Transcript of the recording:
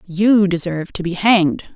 You deserve to be hanged.